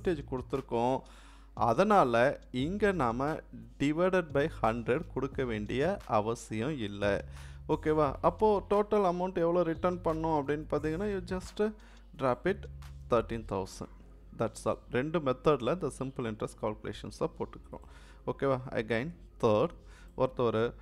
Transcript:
Percentage கொடுத்துருக்கோம். அதனால் இங்கே நாம் டிவைடட் பை 100 கொடுக்க வேண்டிய அவசியம் இல்லை. ஓகேவா? அப்போது டோட்டல் அமௌண்ட் எவ்வளோ ரிட்டர்ன் பண்ணோம் அப்படின்னு பார்த்தீங்கன்னா you just drop it 13,000. That's all. 2 மெத்தடில் இந்த சிம்பிள் இன்ட்ரெஸ்ட் கால்குலேஷன்ஸை போட்டுக்கிறோம். ஓகேவா? அகைன் தேர்ட், ஒருத்தர்